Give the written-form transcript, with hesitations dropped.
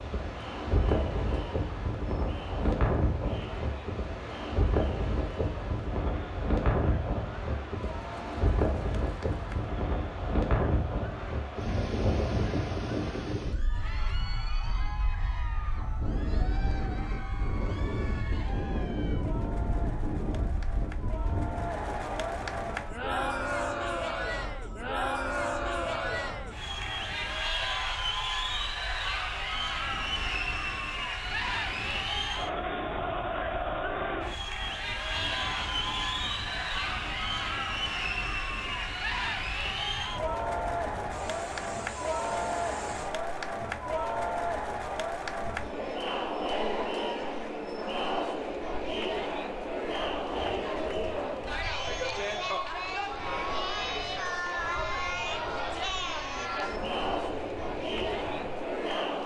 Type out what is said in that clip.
(no speech)